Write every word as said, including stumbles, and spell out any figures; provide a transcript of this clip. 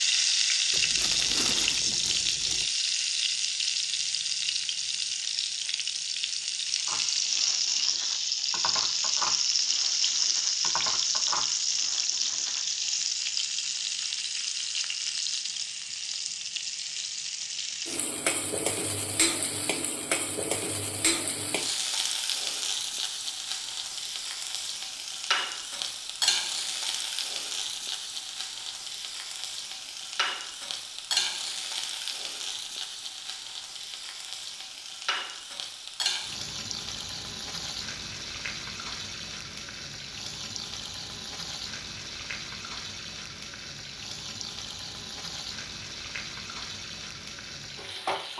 (no speech)